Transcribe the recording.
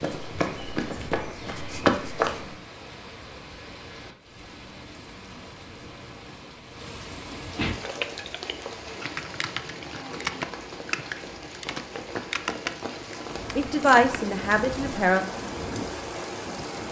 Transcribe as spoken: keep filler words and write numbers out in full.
If device in the habit and apparel